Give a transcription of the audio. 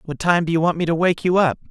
What time do you want me to wake you up?